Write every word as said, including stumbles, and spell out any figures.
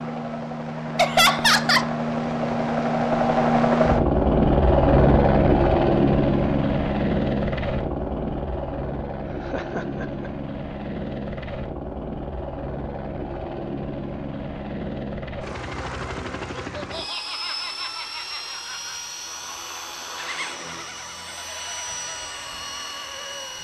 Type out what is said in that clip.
(no speech)